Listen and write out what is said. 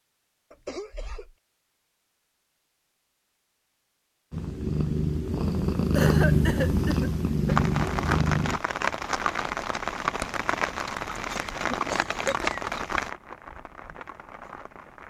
(no speech)